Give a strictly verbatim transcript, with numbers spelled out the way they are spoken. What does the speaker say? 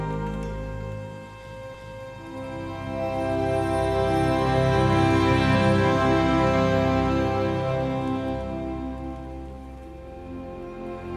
(no speech)